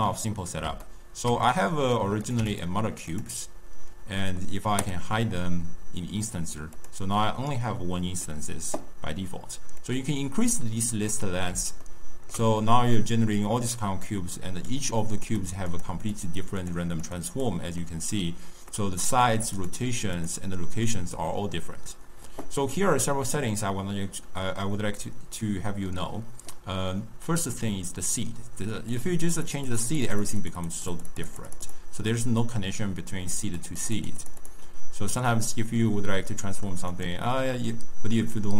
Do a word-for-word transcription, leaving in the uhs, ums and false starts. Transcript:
of simple setup. So I have uh, originally a model cubes, and if I can hide them in instancer, so now I only have one instances by default. So you can increase this list length. So now you're generating all these kind of cubes, and each of the cubes have a completely different random transform, as you can see. So the sides, rotations, and the locations are all different. So here are several settings I want to, uh, I would like to, to have you know. Uh, first thing is the seed. The, if you just change the seed, everything becomes so different. So there's no connection between seed to seed. So sometimes if you would like to transform something, uh, you, but if you don't